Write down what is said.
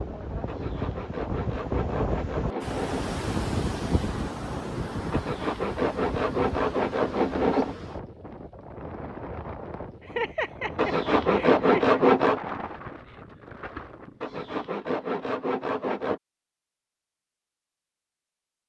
(no speech)